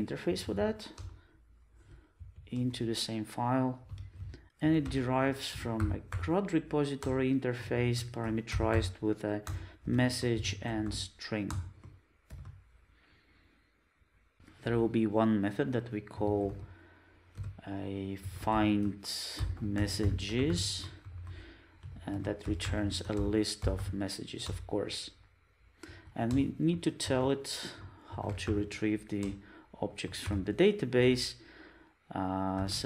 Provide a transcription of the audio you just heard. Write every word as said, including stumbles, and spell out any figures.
interface for that into the same file, and it derives from a CRUD repository interface parameterized with a message and string. There will be one method that we call a find messages, and that returns a list of messages, of course. And we need to tell it how to retrieve the objects from the database. Uh, so